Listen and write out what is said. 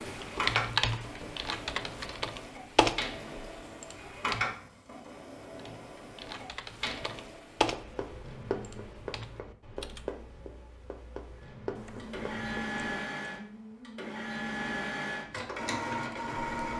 (no speech)